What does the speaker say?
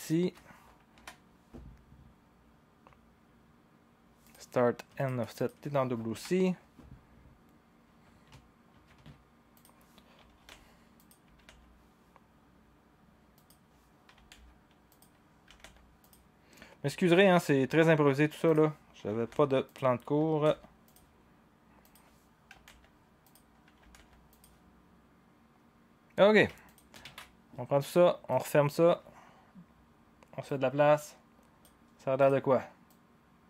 see. Start end of set TWC. M'excuserez, hein, c'est très improvisé tout ça là. J'avais pas de plan de cours. Ok. On prend tout ça, on referme ça. On se fait de la place. Ça a l'air de quoi?